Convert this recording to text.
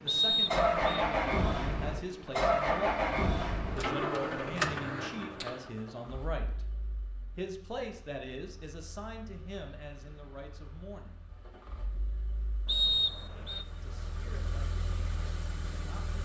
The second in-command has his place on the left. The general commanding-in-chief has his on the right. His place, that is assigned to him as in the rites of mourning. It's a spirit like the angels, not